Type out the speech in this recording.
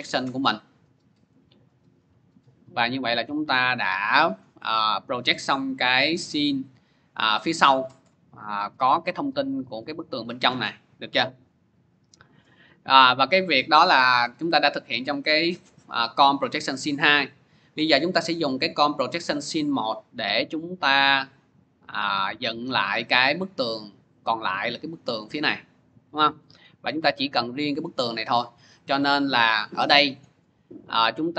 projection của mình. Và như vậy là chúng ta đã project xong cái scene phía sau có cái thông tin của cái bức tường bên trong này, được chưa? Và cái việc đó là chúng ta đã thực hiện trong cái com projection scene 2. Bây giờ chúng ta sẽ dùng cái com projection scene 1 để chúng ta dựng lại cái bức tường còn lại là cái bức tường phía này, đúng không? Và chúng ta chỉ cần riêng cái bức tường này thôi. Cho nên là ở đây chúng ta